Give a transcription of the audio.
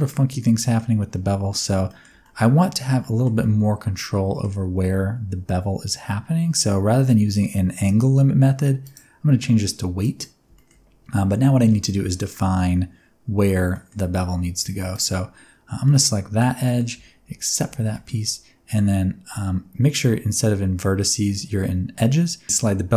of funky things happening with the bevel, so I want to have a little bit more control over where the bevel is happening. So rather than using an angle limit method, I'm going to change this to weight. But now what I need to do is define where the bevel needs to go. So I'm going to select that edge, except for that piece, and then make sure instead of in vertices, you're in edges. Slide the bevel